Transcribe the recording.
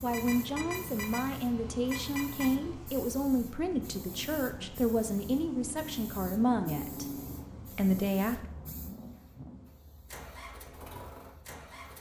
Why, when John's and my invitation came, it was only printed to the church. There wasn't any reception card among it. And the day after?